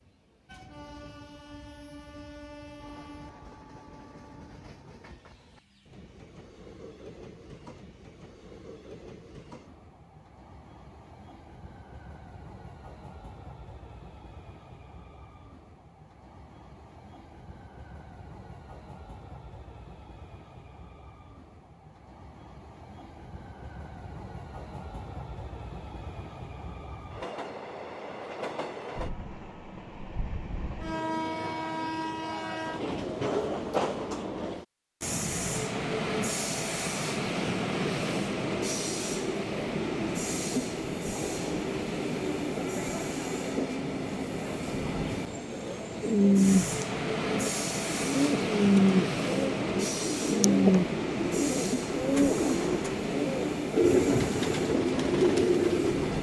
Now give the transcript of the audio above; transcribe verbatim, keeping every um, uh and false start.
(no speech)